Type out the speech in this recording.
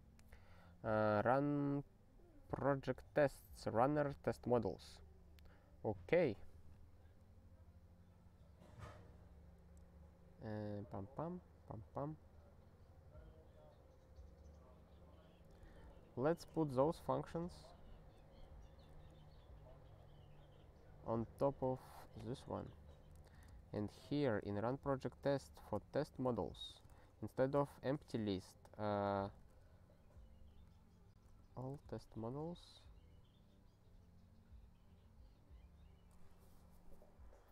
Run project tests, runner test models. Окей. Pam-pam. Let's put those functions on top of this one. And here in run project test for test models, instead of empty list, all test models.